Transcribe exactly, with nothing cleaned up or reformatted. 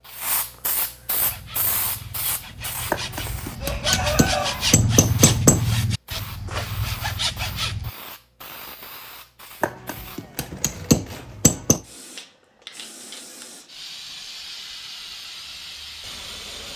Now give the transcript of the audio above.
(no speech)